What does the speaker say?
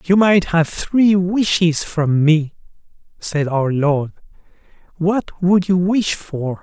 "You might have 3 wishes from me," said our Lord. "What would you wish for?"